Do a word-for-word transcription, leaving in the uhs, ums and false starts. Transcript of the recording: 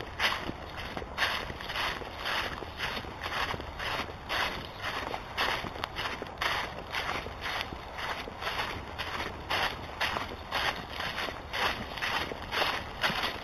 (no speech)